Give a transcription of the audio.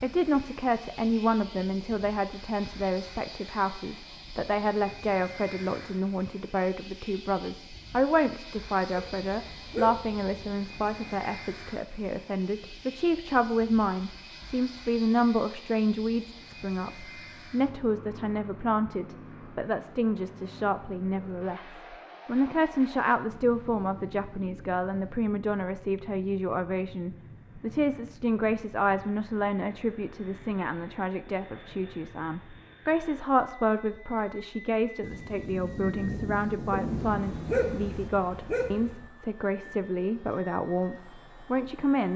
It did not occur to any one of them until they had returned to their respective houses that they had left J. Elfrida locked in the haunted abode of the two brothers. "I won't," defied Elfrida, laughing a little in spite of her efforts to appear offended. "The chief trouble with mine seems to be the number of strange weeds that spring up, nettles that I never planted, but that sting just as sharply nevertheless." When the curtain shut out the still form of the Japanese girl, and the prima donna received her usual ovation, the tears that stood in Grace's eyes were not alone a tribute to the singer and the tragic death of Choo Choo San. Grace's heart swelled with pride as she gazed at the stately old building surrounded by fun and leafy garden. "James," said Grace civilly, but without warmth, "won't you come in?